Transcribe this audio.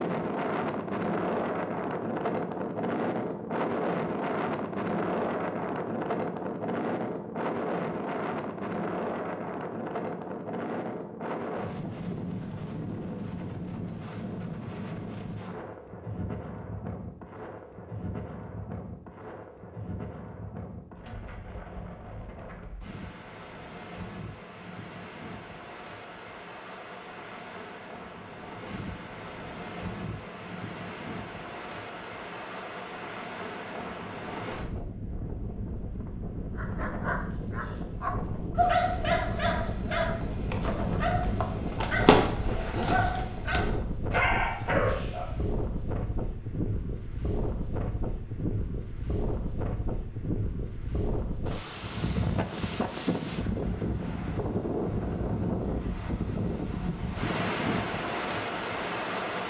(no speech)